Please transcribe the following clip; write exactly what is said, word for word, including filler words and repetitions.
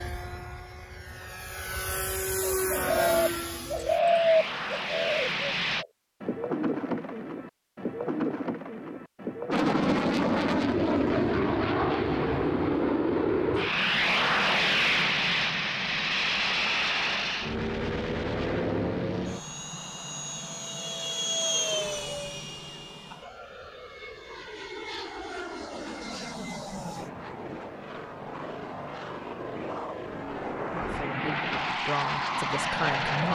Wrong to this current